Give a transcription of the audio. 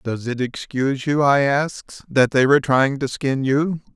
Does it excuse you, I asks, that they were trying to skin you?